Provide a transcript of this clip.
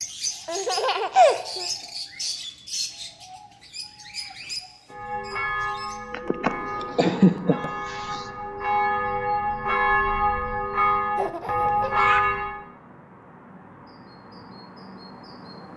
(no speech)